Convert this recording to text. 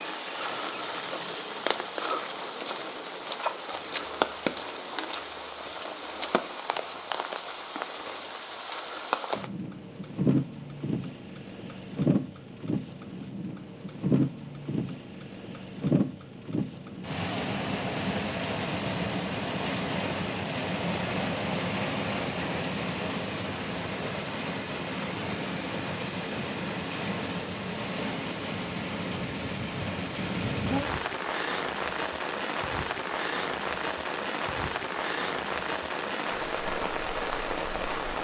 (no speech)